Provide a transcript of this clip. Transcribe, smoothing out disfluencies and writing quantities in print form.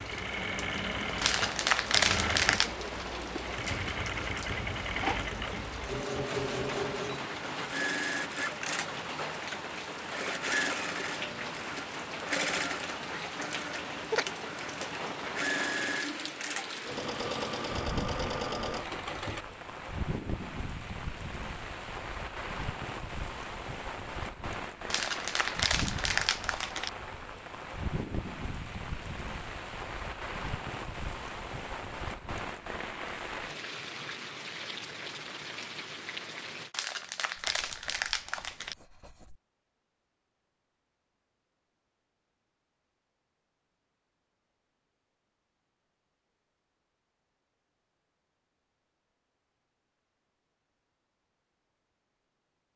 (no speech)